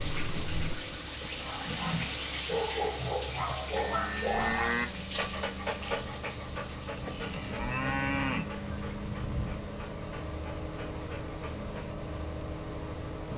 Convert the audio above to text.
(no speech)